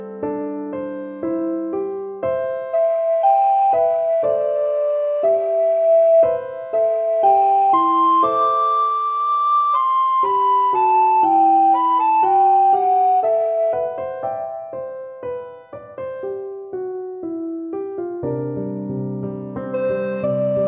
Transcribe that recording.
(no speech)